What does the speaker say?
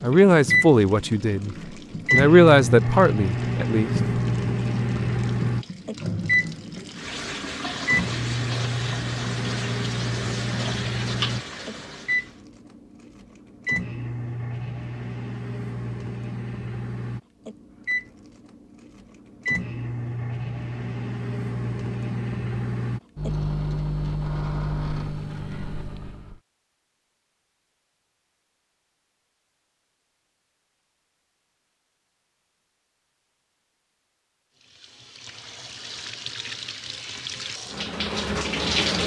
I realized fully what you did, and I realized that partly, at least.